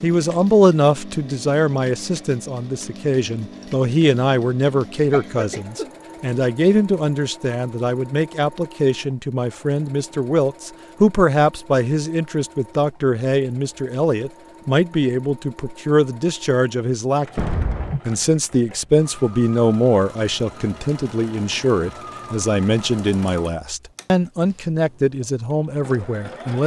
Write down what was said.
He was humble enough to desire my assistance on this occasion, though he and I were never cater cousins, and I gave him to understand that I would make application to my friend Mr. Wilkes, who perhaps by his interest with Dr. Hay and Mr. Elliot might be able to procure the discharge of his lackey. And since the expense will be no more, I shall contentedly insure it, as I mentioned in my last. And unconnected is at home everywhere, unless